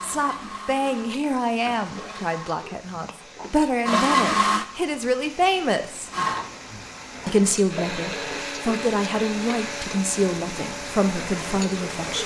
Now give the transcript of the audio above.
Slap, bang, here I am, cried Blockhead Hans. Better and better. It is really famous. I concealed nothing, felt that I had a right to conceal nothing from her confiding affection.